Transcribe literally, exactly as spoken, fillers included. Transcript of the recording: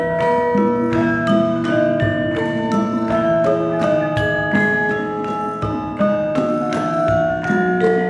(no speech)